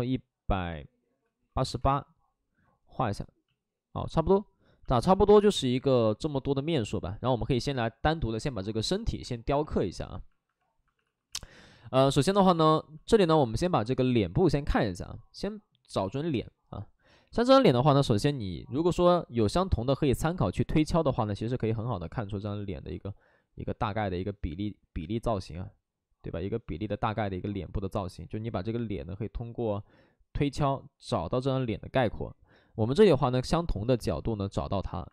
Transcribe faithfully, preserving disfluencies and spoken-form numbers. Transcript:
一百八十八，画一下，好，差不多，打差不多就是一个这么多的面数吧。然后我们可以先来单独的先把这个身体先雕刻一下啊。呃，首先的话呢，这里呢我们先把这个脸部先看一下，先找准脸啊。像这张脸的话呢，首先你如果说有相同的可以参考去推敲的话呢，其实可以很好的看出这张脸的一个一个大概的一个比例比例造型啊，对吧？一个比例的大概的一个脸部的造型，就你把这个脸呢可以通过推敲找到这张脸的概括。我们这里的话呢，相同的角度呢找到它，